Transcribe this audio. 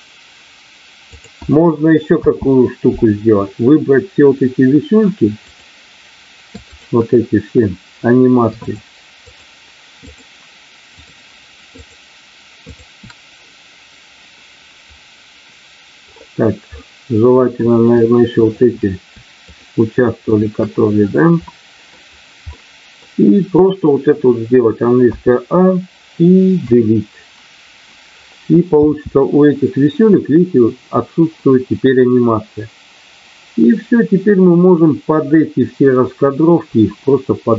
Можно еще какую штуку сделать. Выбрать все вот эти висюльки. Вот эти все анимации. Так, желательно, наверное, еще вот эти участвовали, которые, да. И просто вот это вот сделать. Английское А и delete. И получится у этих висюлек, видите, отсутствует теперь анимация. И все, теперь мы можем под эти все раскадровки их просто под